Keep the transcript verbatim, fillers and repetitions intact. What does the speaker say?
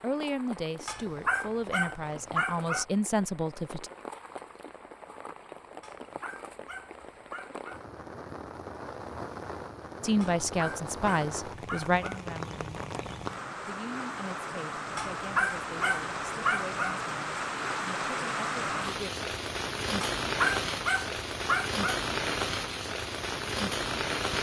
Earlier in the day, Stuart, full of enterprise and almost insensible to fatigue, seen by scouts and spies, was riding around the Union and its cage, gigantic as they were, slipped away from his hands, and it took an effort to resist.